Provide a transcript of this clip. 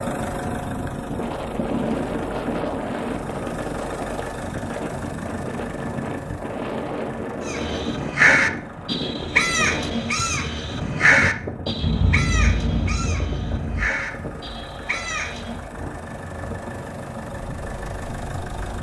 (no speech)